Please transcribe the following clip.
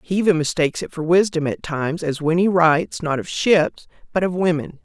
He even mistakes it for wisdom at times, as when he writes not of ships, but of women.